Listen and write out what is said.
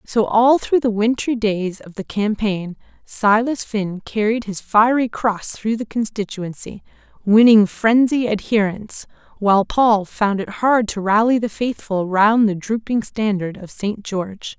So all through the wintry days of the campaign, Silas Finn carried his fiery cross through the constituency, winning frenzied adherents, while Paul found it hard to rally the faithful round the drooping standard of St. George.